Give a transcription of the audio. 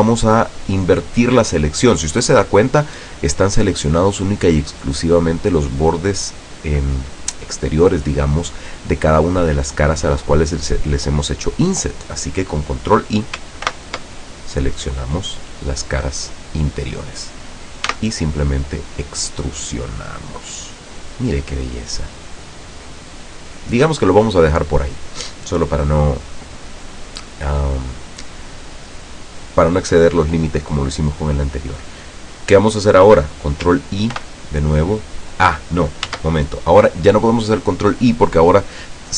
vamos a invertir la selección. Si usted se da cuenta, están seleccionados única y exclusivamente los bordes exteriores, digamos, de cada una de las caras a las cuales les hemos hecho inset. Así que con control I seleccionamos las caras interiores y simplemente extrusionamos. Mire qué belleza. Digamos que lo vamos a dejar por ahí, solo para no exceder los límites como lo hicimos con el anterior. ¿Qué vamos a hacer ahora? Control I de nuevo. No, momento. Ahora ya no podemos hacer control I porque ahora